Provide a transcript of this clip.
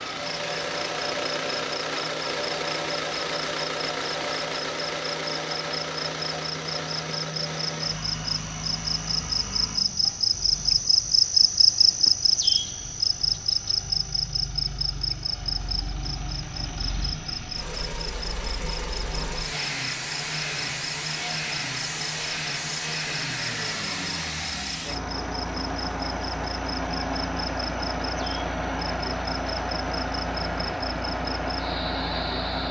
(no speech)